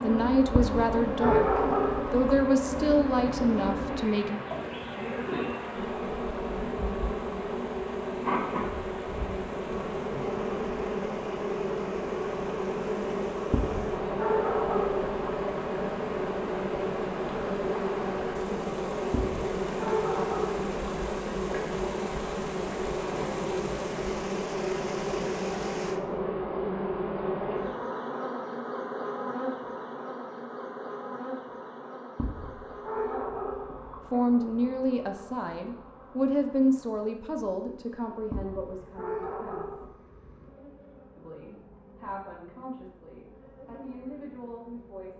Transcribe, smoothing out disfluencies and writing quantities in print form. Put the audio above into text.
The night was rather dark, though there was still light enough to make formed nearly aside, would have been sorely puzzled to comprehend what was coming to pass. Half unconsciously, at the individual whose voice